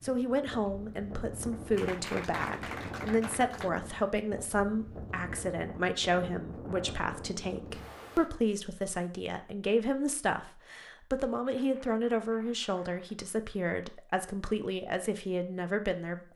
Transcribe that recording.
So he went home and put some food into a bag, and then set forth, hoping that some accident might show him which path to take. They were pleased with this idea and gave him the stuff, but the moment he had thrown it over his shoulder, he disappeared as completely as if he had never been there